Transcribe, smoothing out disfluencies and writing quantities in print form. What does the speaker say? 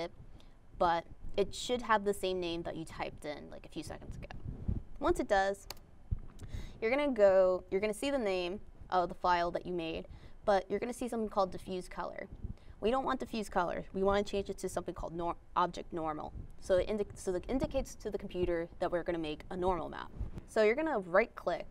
it, but it should have the same name that you typed in like a few seconds ago. Once it does, you're gonna see the name of the file that you made, but you're gonna see something called diffuse color. We don't want diffuse color. We want to change it to something called object normal. So it indicates to the computer that we're going to make a normal map. So you're going to right-click